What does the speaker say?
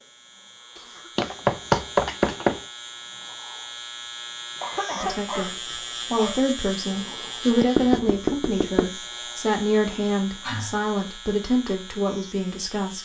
detective, while a third person, who had evidently accompanied her, sat near at hand, silent but attentive to what was being discussed.